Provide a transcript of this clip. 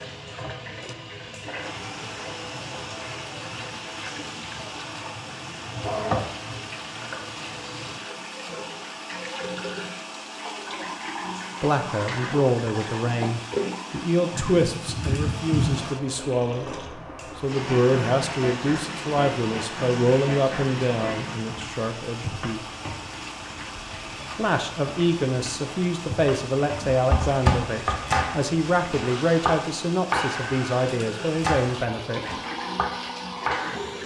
Blacker and broader with the rain. The eel twists and refuses to be swallowed, so the bird has to reduce its liveliness by rolling up and down in its sharp-edged beak. A flash of eagerness suffused the face of Alexei Alexandrovich as he rapidly wrote out a synopsis of these ideas for his own benefit.